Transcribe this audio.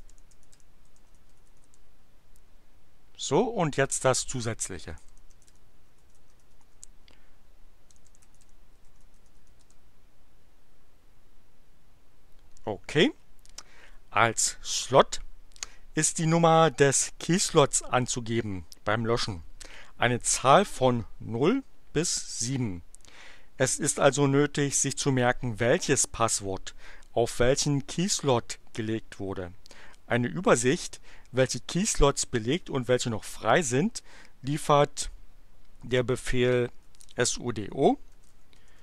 So, und jetzt das Zusätzliche. Okay. Als Slot ist die Nummer des Keyslots anzugeben beim Löschen. Eine Zahl von 0 bis 7. Es ist also nötig, sich zu merken, welches Passwort auf welchen Keyslot gelegt wurde. Eine Übersicht, welche Keyslots belegt und welche noch frei sind, liefert der Befehl sudo